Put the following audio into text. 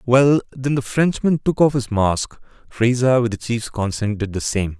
Well, then the Frenchman took off his mask. Freysa, with the chief's consent, did the same.